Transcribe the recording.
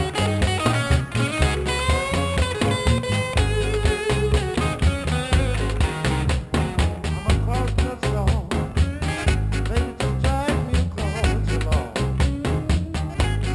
(no speech)